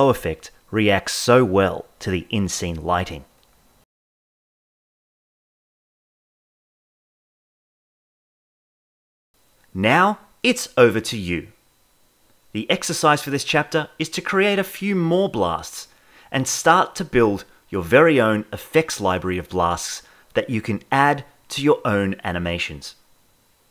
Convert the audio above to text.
glow effect reacts so well to the in-scene lighting. Now, it's over to you. The exercise for this chapter is to create a few more blasts and start to build your very own effects library of blasts that you can add to your own animations.